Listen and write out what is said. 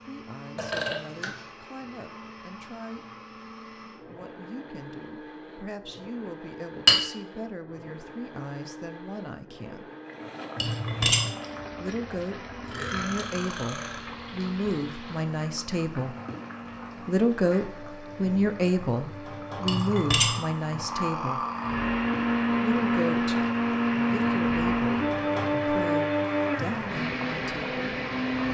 "Three-Eyes," said the mother, "climb up and try what you can do. Perhaps you will be able to see better with your 3 eyes than One Eye can." "Little goat, when you're able, remove my nice table. Little goat, when you're able, remove my nice table. Little goat, if you're able, pray deafen my table."